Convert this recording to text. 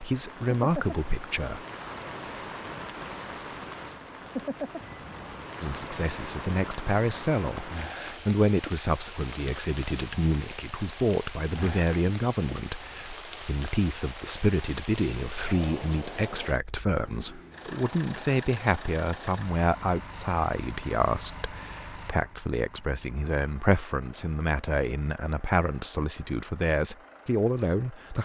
his remarkable picture and successes of the next Paris Salon, and when it was subsequently exhibited at Munich, it was bought by the Bavarian government in the teeth of the spirited bidding of 3 meat extract firms. Wouldn't they be happier somewhere outside, he asked, tactfully expressing his own preference in the matter in an apparent solicitude for theirs. He all alone, the